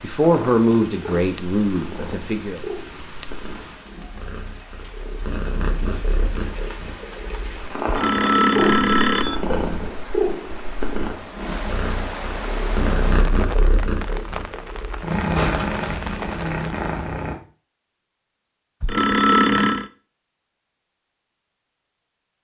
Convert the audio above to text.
Before her moved a great rood with a figure.